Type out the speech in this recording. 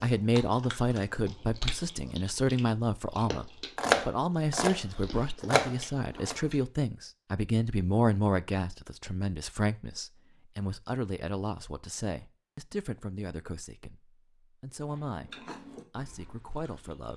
I had made all the fight I could by persisting in asserting my love for Alma, but all my assertions were brushed lightly aside as trivial things. I began to be more and more aghast at this tremendous frankness, and was utterly at a loss what to say. It's different from the other Kosekin, and so am I. I seek requital for love.